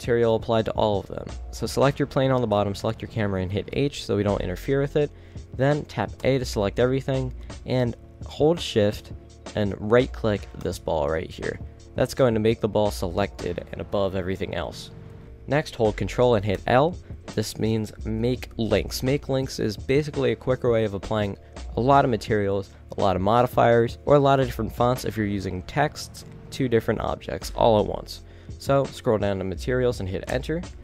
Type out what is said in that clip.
material applied to all of them. So select your plane on the bottom, select your camera and hit H so we don't interfere with it. Then tap A to select everything and hold shift and right click this ball right here. That's going to make the ball selected and above everything else. Next, hold control and hit L. This means make links. Make links is basically a quicker way of applying a lot of materials, a lot of modifiers, or a lot of different fonts if you're using texts to different objects all at once. So scroll down to materials and hit enter.